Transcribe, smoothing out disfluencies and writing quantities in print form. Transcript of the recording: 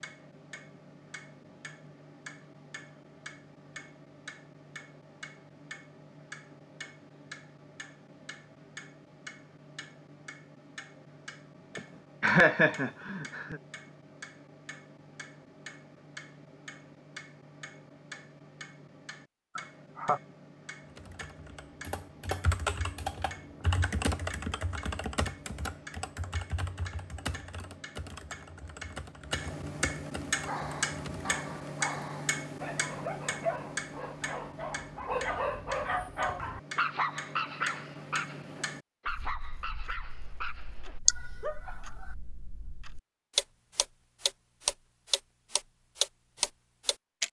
(no speech)